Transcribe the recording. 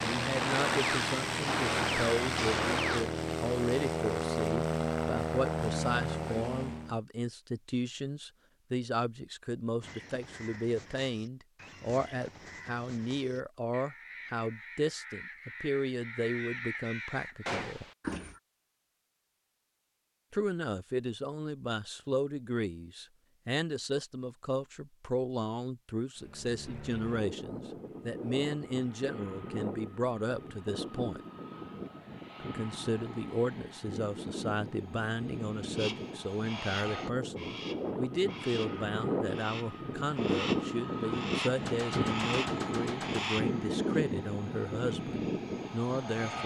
We had not the presumption to suppose that we could already foresee by what precise form of institutions these objects could most effectually be attained, or at how near or how distant a period they would become practicable. True enough, it is only by slow degrees and a system of culture prolonged through successive generations that men in general can be brought up to this point. Consider the ordinances of society binding on a subject so entirely personal. We did feel bound that our conduct should be such as in no degree to bring discredit on her husband, nor therefore